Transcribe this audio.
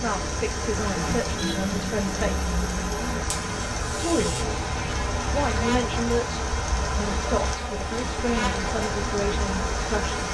Trump fixed his own searching on his friend's face. Sorry. Why? He mentioned that he stopped with a very strange and sudden situation, crashed